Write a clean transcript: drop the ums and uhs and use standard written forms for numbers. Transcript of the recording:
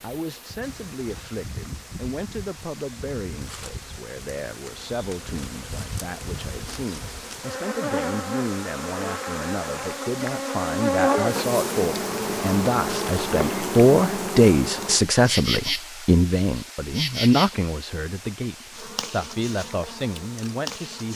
I was sensibly afflicted, and went to the public burying place, where there were several tombs like that which I had seen. I spent the day viewing them one after another, but could not find that I sought for, and thus I spent 4 days successively in vain. A knocking was heard at the gate. Safi left off singing and went to see